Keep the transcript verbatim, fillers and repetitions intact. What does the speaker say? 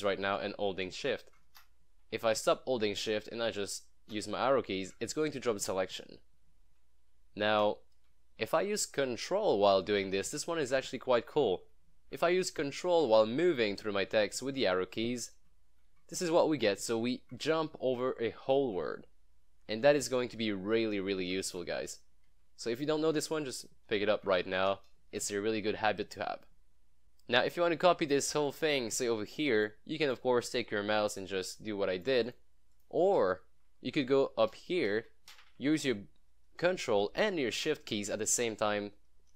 right now and holding shift. If I stop holding shift and I just use my arrow keys, it's going to drop the selection. Now, if I use control while doing this, this one is actually quite cool. If I use control while moving through my text with the arrow keys, this is what we get. So we jump over a whole word. And that is going to be really, really useful, guys. So if you don't know this one, just pick it up right now. It's a really good habit to have. Now, if you want to copy this whole thing, say over here, you can of course take your mouse and just do what I did. Or you could go up here, use your control and your shift keys at the same time